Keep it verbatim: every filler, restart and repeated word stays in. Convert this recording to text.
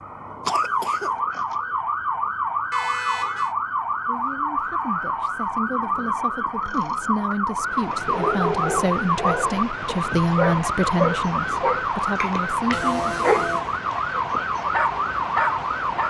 Setting all the philosophical points now in dispute that you found him so interesting, which of the young man's pretensions, but having received them